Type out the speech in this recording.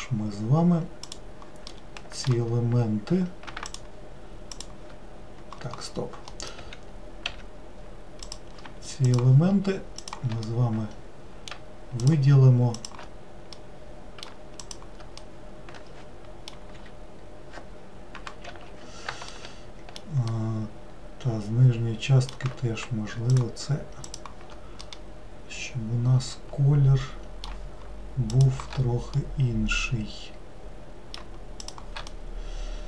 Ми з вами ці елементи. Так, стоп. Ці елементи ми з вами виділимо та з нижньої частки теж можливо це, щоб у нас колір був трохи інший.